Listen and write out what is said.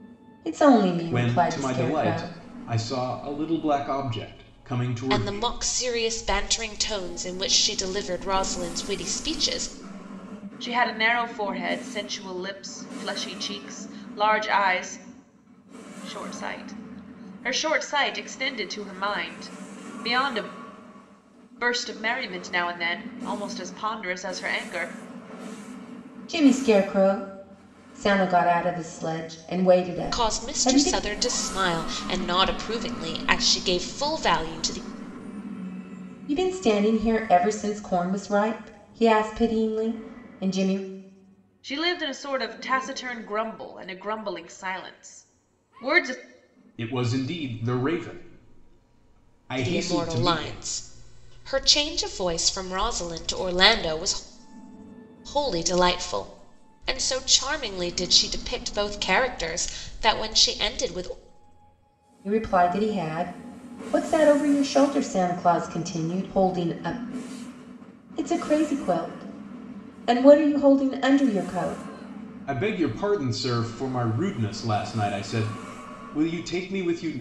"It's only me," replied the Scarecrow. When, to my delight, I saw a little black object coming toward me. And the mock-serious, bantering tones in which she delivered Rosalind's witty speeches. She had a narrow forehead, sensual lips, fleshy cheeks, large eyes, short sight. Her short sight extended to her mind, beyond a burst of merriment now and then, almost as ponderous as her anger. "Jimmy Scarecrow." Selma got out of the sledge and waited up. Caused Mr. Southern to smile and nod approvingly as she gave full value to the... "You've been standing here ever since corn was ripe?" he asked pityingly, and Jimmy... She lived in a sort of taciturn grumble and a grumbling silence. Words of... It was indeed the Raven. I hastened to meet him. Her change of voice from Rosalind to Orlando was wholly delightful. And so charmingly did she depict both characters that when she ended with... He replied that he had. "What's that over your shoulder?" Santa Claus continued, holding up... "It's a crazy quilt. And what are you holding under your coat?" "I beg your pardon, sir, for my rudeness last night," I said. "Will you take me with you